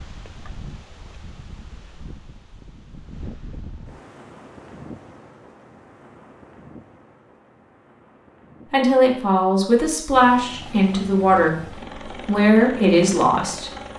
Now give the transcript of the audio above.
until it falls with a splash into the water, where it is lost